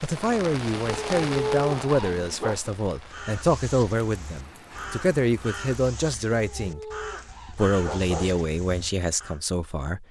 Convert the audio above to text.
But if I were you, I'd carry it down to Weatherill first of all, and talk it over with them. Together you could hit on just the right thing. Poor old lady away when she has come so far.